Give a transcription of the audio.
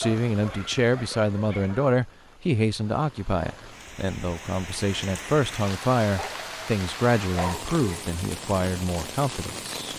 Receiving an empty chair beside the mother and daughter, he hastened to occupy it, and though conversation at first hung fire, things gradually improved and he acquired more confidence.